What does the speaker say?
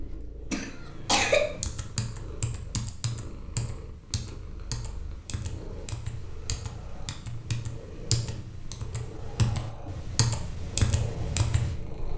(no speech)